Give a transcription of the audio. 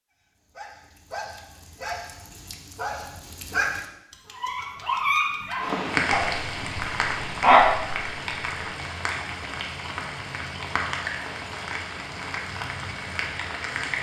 (no speech)